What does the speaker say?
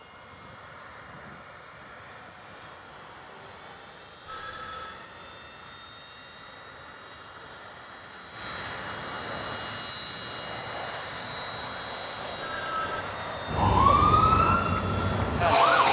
(no speech)